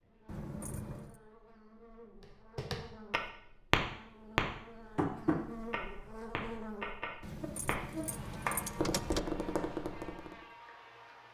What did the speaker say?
(no speech)